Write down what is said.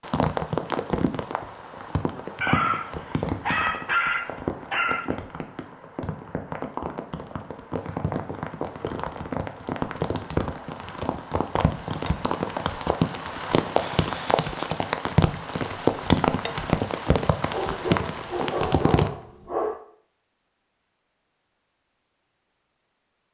(no speech)